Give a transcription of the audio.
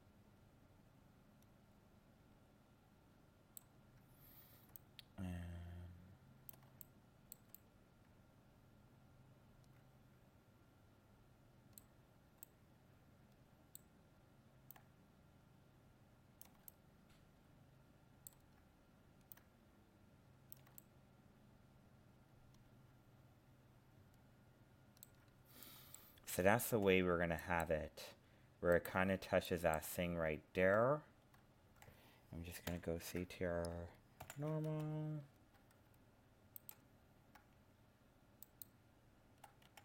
So that's the way we're going to have it, where it kind of touches that thing right there. I'm just going to go CTR normal.